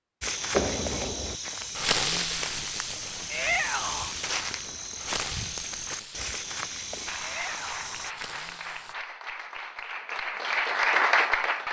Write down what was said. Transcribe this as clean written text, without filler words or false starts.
(no speech)